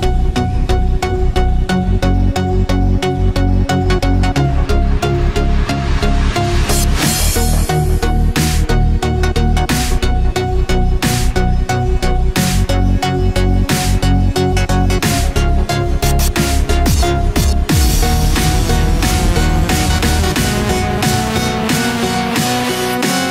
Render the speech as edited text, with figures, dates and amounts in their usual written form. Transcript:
(no speech)